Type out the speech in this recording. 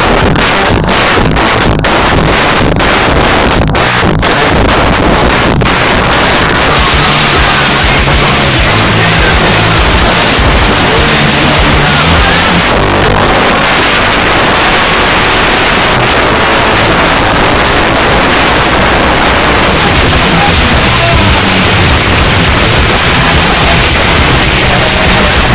(no speech)